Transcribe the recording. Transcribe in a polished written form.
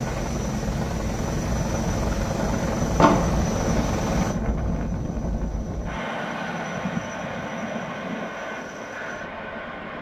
(no speech)